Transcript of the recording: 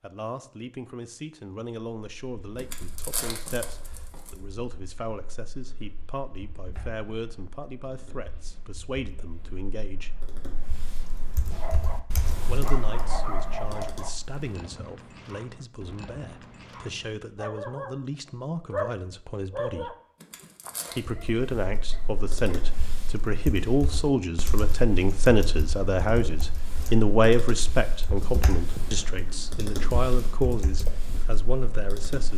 At last, leaping from his seat and running along the shore of the lake with tottering steps, the result of his foul excesses, he partly by fair words and partly by threats persuaded them to engage. One of the knights, who was charged with stabbing himself, laid his bosom bare, to show that there was not the least mark of violence upon his body. He procured an act of the Senate to prohibit all soldiers from attending senators at their houses, in the way of respect and compliment to magistrates in the trial of causes, as one of their assessors